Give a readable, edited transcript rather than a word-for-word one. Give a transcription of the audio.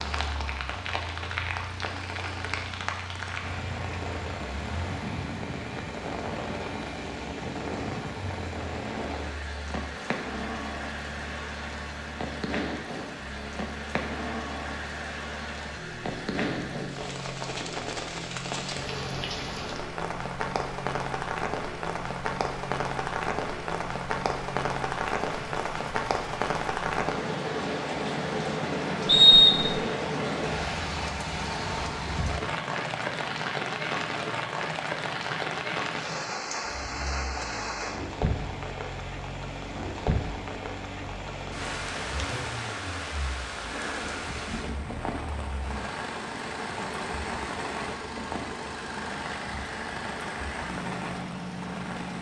(no speech)